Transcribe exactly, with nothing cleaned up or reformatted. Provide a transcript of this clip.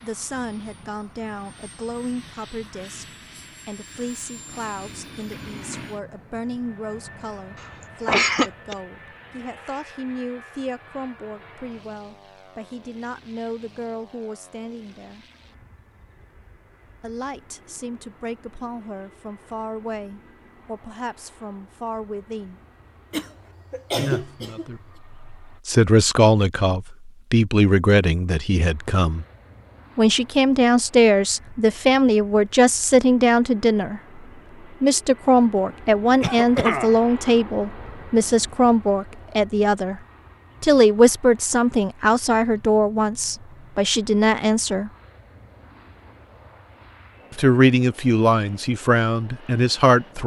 The sun had gone down a glowing copper disk, and the fleecy clouds in the east were a burning rose color, flecked with gold. He had thought he knew Thea Kronborg pretty well, but he did not know the girl who was standing there. A light seemed to break upon her from far away, or perhaps from far within. said Raskolnikov, deeply regretting that he had come. When she came downstairs, the family were just sitting down to dinner. Mister Kronborg at one end of the long table, Missus Kronborg at the other. Tilly whispered something outside her door once, but she did not answer. After reading a few lines, he frowned, and his heart throbbed.